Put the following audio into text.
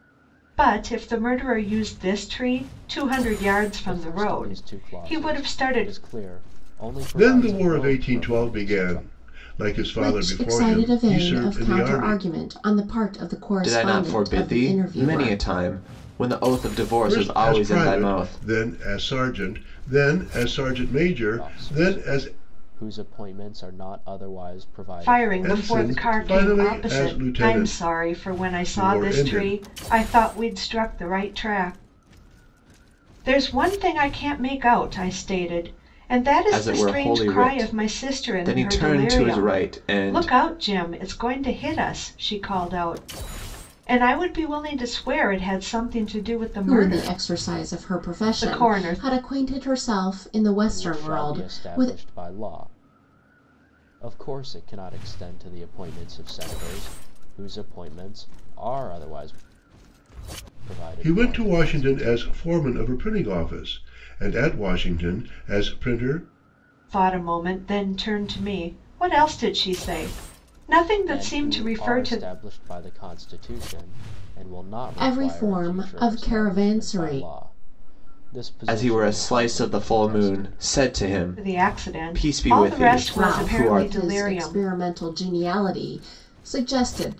But if the murderer used this tree 200 yards from the road, he would have started. Then the War of 1812 began. Like his father before him, he served in the army. On the part of the correspondent. Did I not forbid thee many a time, when the oath of divorce was always in thy mouth? Then as sergeant, then as sergeant major, then as whose appointments are not otherwise provided. Firing before the car came opposite. I'm sorry for when I saw this tree, I thought we'd struck the right track. There's one thing I can't make out, I stated, and that is the strange cry of my sister in her delirium. Then he turned to his right and... Look out, Jim, it's going to hit us, she called out. And I would be willing to swear it had something to do with the murder. Who in the exercise of her profession the coroner had acquainted herself in the Western world with by law. Of course it cannot extend to the appointments of senators, whose appointments are otherwise provided. He went to Washington as foreman of a printing office, and at Washington as printer. Thought a moment, then turned to me. What else did she say? Nothing that seemed to refer to established by the Constitution and will not every form of caravansary. As he were a slice of the full moon, said to him, the accident, peace be with thee. All the rest was apparently delirium. Experimental geniality suggested